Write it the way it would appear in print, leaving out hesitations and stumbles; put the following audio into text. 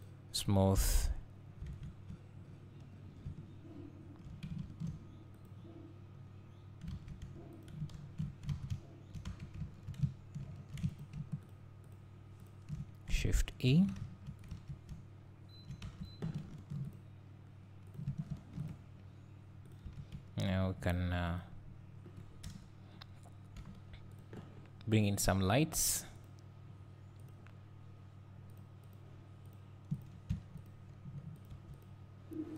smooth. Shift E. Now we can bring in some lights.